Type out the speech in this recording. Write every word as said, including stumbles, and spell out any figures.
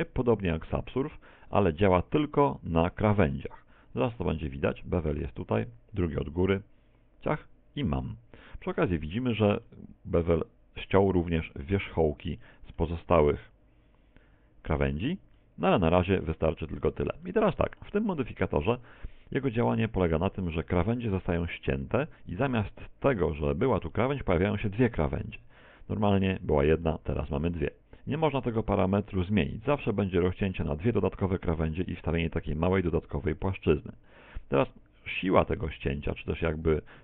podobnie jak Subsurf, ale działa tylko na krawędziach. Zaraz to będzie widać. Bevel jest tutaj, drugi od góry. Ciach i mam. Przy okazji widzimy, że Bevel ściął również wierzchołki z pozostałych krawędzi, no ale na razie wystarczy tylko tyle. I teraz tak, w tym modyfikatorze jego działanie polega na tym, że krawędzie zostają ścięte i zamiast tego, że była tu krawędź, pojawiają się dwie krawędzie. Normalnie była jedna, teraz mamy dwie. Nie można tego parametru zmienić. Zawsze będzie rozcięcie na dwie dodatkowe krawędzie i wstawienie takiej małej dodatkowej płaszczyzny. Teraz siła tego ścięcia, czy też jakby